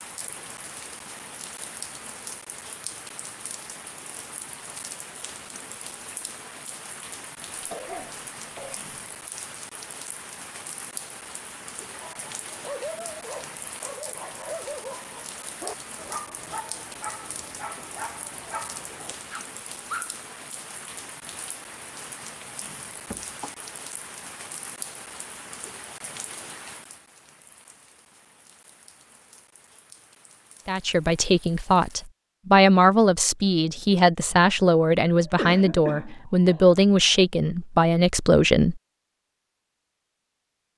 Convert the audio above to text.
Stature by taking thought. By a marvel of speed, he had the sash lowered and was behind the door when the building was shaken by an explosion.